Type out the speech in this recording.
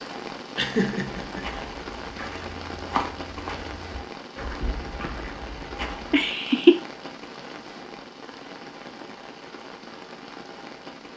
(no speech)